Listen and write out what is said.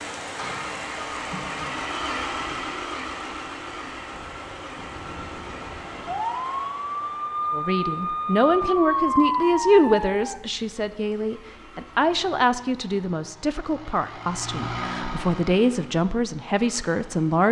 Reading. No one can work as neatly as you, Withers, she said gaily, and I shall ask you to do the most difficult part, costume, before the days of jumpers and heavy skirts and large